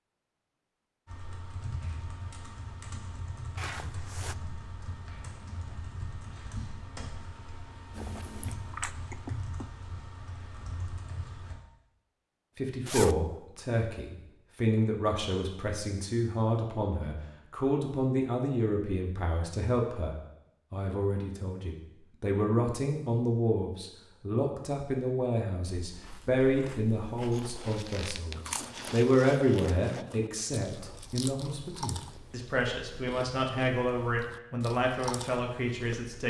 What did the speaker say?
54. Turkey, feeling that Russia was pressing too hard upon her, called upon the other European powers to help her. I have already told you. They were rotting on the wharves, locked up in the warehouses, buried in the holds of vessels. They were everywhere except in the hospital. It is precious. We must not haggle over it when the life of a fellow creature is at stake.